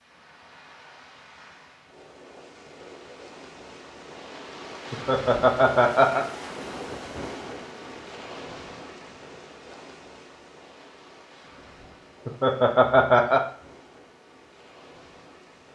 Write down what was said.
(no speech)